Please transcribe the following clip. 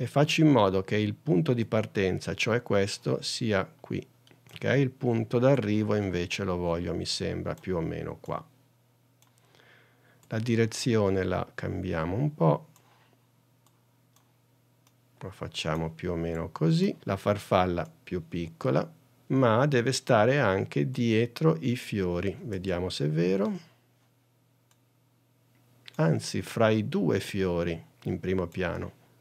e faccio in modo che il punto di partenza, cioè questo, sia qui. Okay? Il punto d'arrivo invece lo voglio, mi sembra, più o meno qua. La direzione la cambiamo un po'. Lo facciamo più o meno così. La farfalla più piccola, ma deve stare anche dietro i fiori. Vediamo se è vero. Anzi, fra i due fiori in primo piano.